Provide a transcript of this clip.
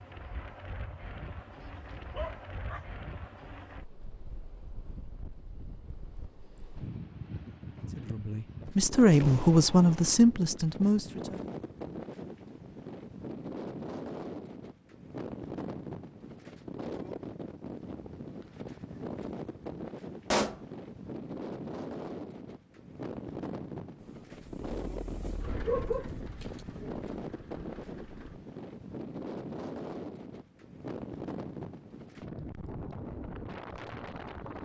Considerably. Mr. Abel, who was one of the simplest and most retired...